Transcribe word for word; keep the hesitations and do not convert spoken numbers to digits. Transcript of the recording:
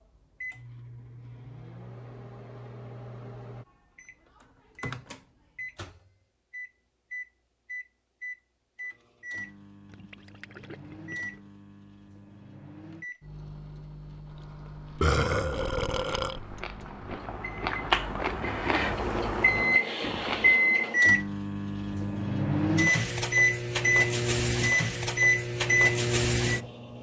(no speech)